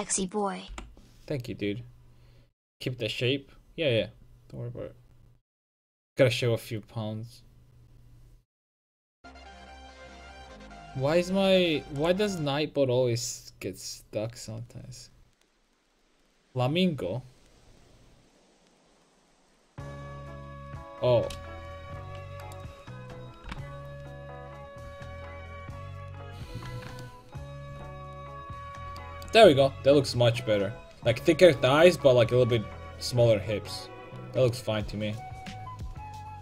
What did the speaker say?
Sexy boy. Thank you, dude. Keep the shape. Yeah. Don't worry about it. Gotta show a few pounds. Why does Nightbot always get stuck sometimes? Flamingo? Oh. There we go. That looks much better. Like thicker thighs, but like a little bit smaller hips. That looks fine to me.